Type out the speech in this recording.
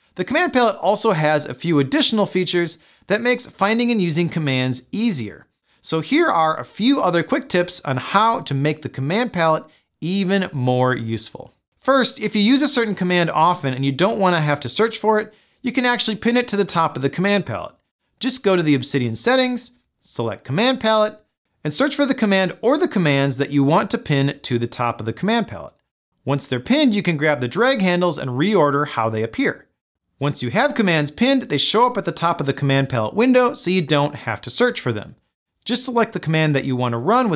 The command palette also has a few additional features that makes finding and using commands easier. So here are a few other quick tips on how to make the command palette even more useful. First, if you use a certain command often and you don't want to have to search for it, you can actually pin it to the top of the command palette. Just go to the Obsidian settings, select Command Palette, and search for the command or the commands that you want to pin to the top of the command palette. Once they're pinned, you can grab the drag handles and reorder how they appear. Once you have commands pinned, they show up at the top of the command palette window so you don't have to search for them. Just select the command that you want to run